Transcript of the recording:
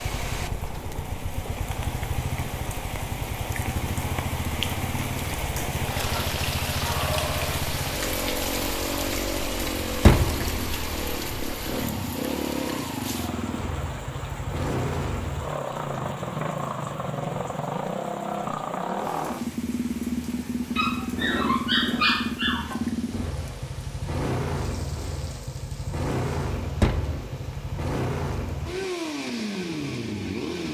(no speech)